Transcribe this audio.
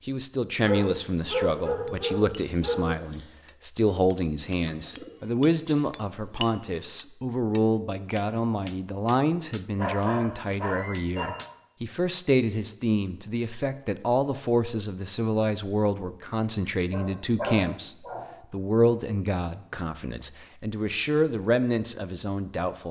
He was still tremulous from the struggle, but she looked at him smiling, still holding his hands. By the wisdom of her pontiffs, overruled by God Almighty, the lines had been drawing tighter every year. He first stated his theme, to the effect that all the forces of the civilized world were concentrating into two camps, the world and God, confidence, and to assure the remnants of his own doubtfulness.